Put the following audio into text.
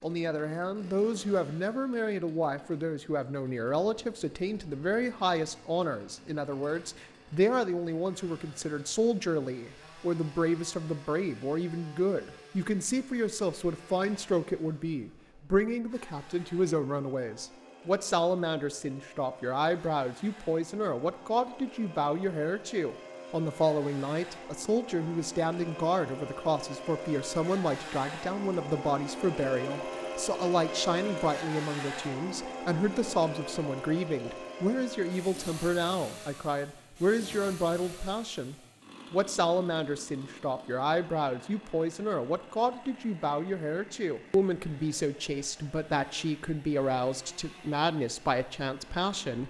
On the other hand, those who have never married a wife or those who have no near relatives attain to the very highest honors. In other words, they are the only ones who were considered soldierly, or the bravest of the brave, or even good. You can see for yourselves what a fine stroke it would be, bringing the captain to his own runaways. What salamander singed off your eyebrows, you poisoner? What god did you bow your hair to? On the following night, a soldier who was standing guard over the crosses for fear someone might drag down one of the bodies for burial, saw a light shining brightly among the tombs, and heard the sobs of someone grieving. "Where is your evil temper now?" I cried. "Where is your unbridled passion? What salamander singed off your eyebrows, you poisoner? What god did you bow your hair to?" A woman could be so chaste, but that she could be aroused to madness by a chance passion,